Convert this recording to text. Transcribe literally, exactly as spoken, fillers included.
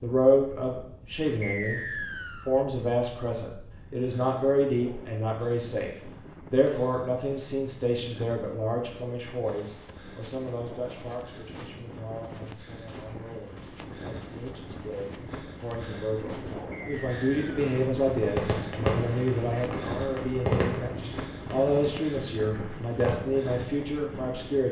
The row of shaving area forms a vast crescent. It is not very deep and not very safe. Therefore, nothing is seen stationed there but large Flemish hoys, or some of those Dutch barks which fishermen draw on sail on rollers, as the ancients did, according to Virgil. It was my duty to behave as I did, and as I knew that I had the honour of being made a French. All that is true, monsieur. My destiny, my future, my obscurity